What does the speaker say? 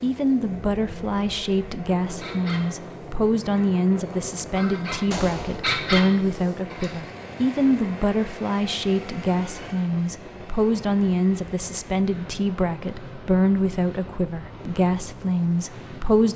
Even the butterfly-shaped gas horns posed on the ends of the suspended T-bracket burned without a quiver. Even the butterfly-shaped gas horns posed on the ends of the suspended T-bracket burned without a quiver. Gas flames posed